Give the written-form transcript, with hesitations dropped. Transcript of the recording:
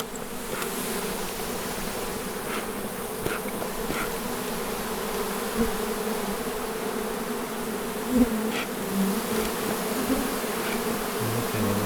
(no speech)